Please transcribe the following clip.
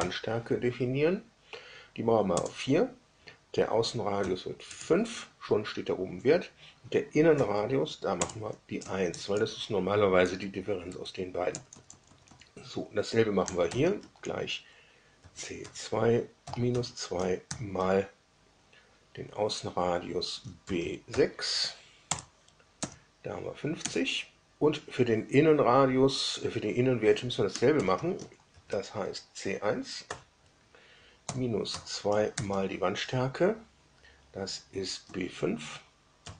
Spannstärke definieren. Die machen wir auf 4. Der Außenradius wird 5, schon steht da oben Wert. Und der Innenradius, da machen wir die 1, weil das ist normalerweise die Differenz aus den beiden. So, dasselbe machen wir hier, gleich C2 minus 2 mal den Außenradius B6. Da haben wir 50. Und für den Innenradius, für den Innenwert müssen wir dasselbe machen. Das heißt C1 minus 2 mal die Wandstärke, das ist B5